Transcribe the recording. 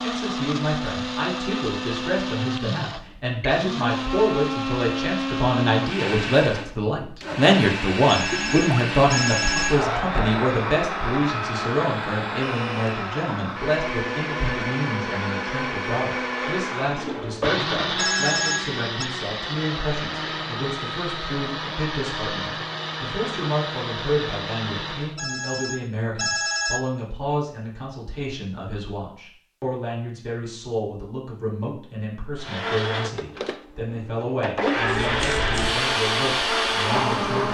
Since he was my friend, I too would have distressed on his behalf, and badgered my poor wits until I chanced upon an idea which led us to the light. Lanyard, for one, wouldn't have thought him the poplar's company were the best Parisian cicerone for an ill-enlightened gentleman, blessed with independent means and an attractive daughter. This last discouraged us. Lanyard surrendered himself to new impressions, of which the first proved a bit disheartening. The first remark overheard by Lanyard came from the elderly American, following a pause and a consultation of his watch. Poor Lanyard's very soul with a look of remote and impersonal curiosity. Then they fell away, and the